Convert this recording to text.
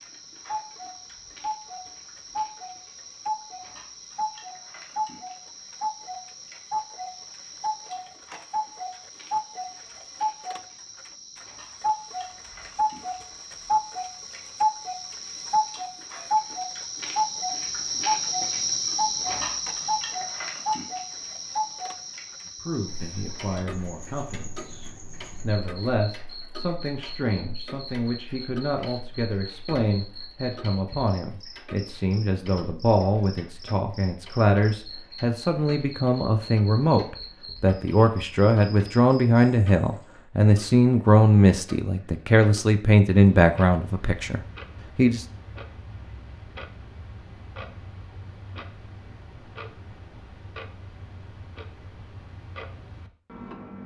Proof that he acquired more confidence. Nevertheless, something strange, something which he could not altogether explain, had come upon him. It seemed as though the ball, with its talk and its clatters, had suddenly become a thing remote, that the orchestra had withdrawn behind a hill, and the scene grown misty like the carelessly painted-in background of a picture.